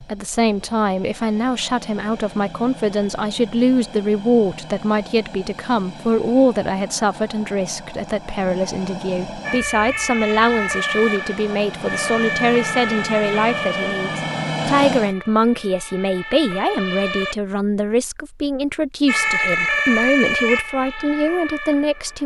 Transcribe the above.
At the same time, if I now shut him out of my confidence, I should lose the reward that might yet be to come for all that I had suffered and risked at that perilous interview. Besides, some allowance is surely to be made for the solitary, sedentary life that he leads. Tiger and monkey as he may be, I am ready to run the risk of being introduced to him. The moment he would frighten you, and at the next he